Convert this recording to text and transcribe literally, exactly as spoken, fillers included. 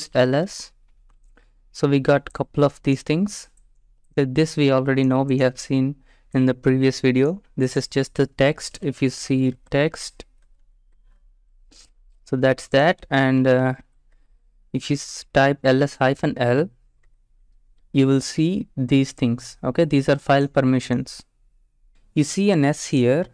ls. So we got a couple of these things. This we already know, we have seen in the previous video. This is just the text. If you see text, so that's that. And uh, if you type ls hyphen l, you will see these things. Okay, these are file permissions. You see an S here.